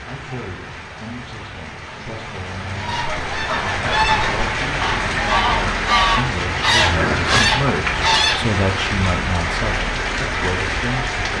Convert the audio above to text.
so that she might not suffer.